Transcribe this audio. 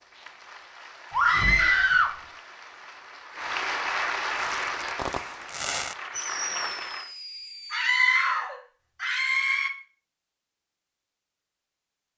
(no speech)